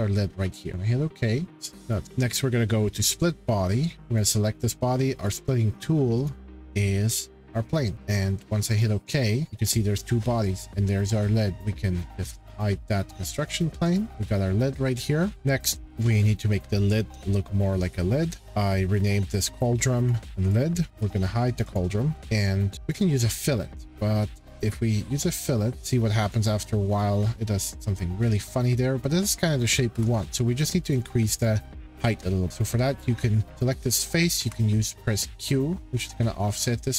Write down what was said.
our lid right here. I hit OK. Next, we're going to go to split body. We're going to select this body. Our splitting tool is our plane. And once I hit OK, you can see there's two bodies and there's our lid. We can just hide that construction plane. We've got our lid right here. Next, we need to make the lid look more like a lid. I renamed this cauldron lid. We're going to hide the cauldron and we can use a fillet, but if we use a fillet, see what happens after a while. It does something really funny there, but this is kind of the shape we want. So we just need to increase the height a little. So for that, you can select this face. You can press Q, which is going to offset this